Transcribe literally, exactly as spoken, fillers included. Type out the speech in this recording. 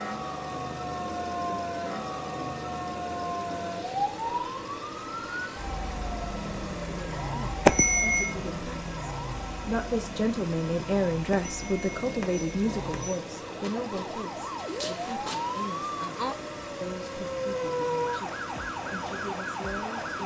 Not this gentleman in air and dress, with the cultivated musical voice, the noble face, the peaceful, earnest eyes, those whose pupils are not cheap, and she gave a slow,